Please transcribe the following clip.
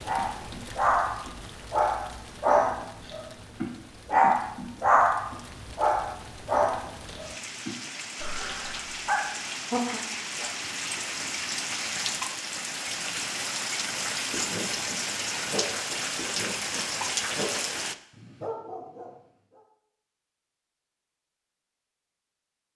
(no speech)